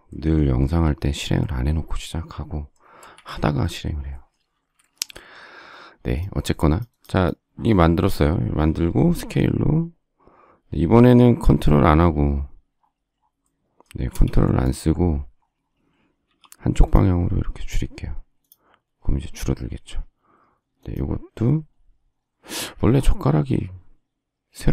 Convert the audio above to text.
늘 영상할 때 실행을 안 해놓고 시작하고 하다가 실행을 해요. 네, 어쨌거나 자, 이 만들었어요. 만들고 스케일로 이번에는 컨트롤 안 하고 네, 컨트롤 안 쓰고 한쪽 방향으로 이렇게 줄일게요. 그럼 이제 줄어들겠죠. 네, 이것도 원래 젓가락이